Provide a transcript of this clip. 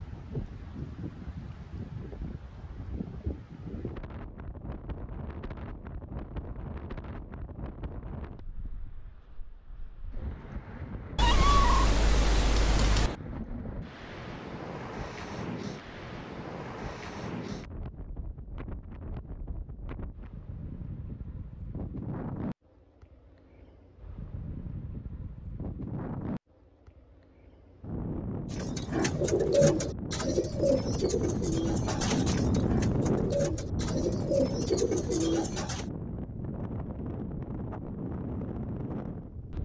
(no speech)